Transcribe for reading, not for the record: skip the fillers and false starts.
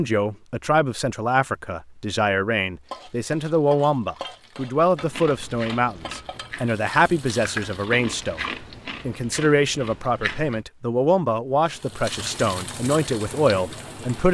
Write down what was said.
Joe, a tribe of Central Africa, desire rain, they send to the Wawamba, who dwell at the foot of snowy mountains, and are the happy possessors of a rainstone. In consideration of a proper payment, the Wawamba wash the precious stone, anoint it with oil, and put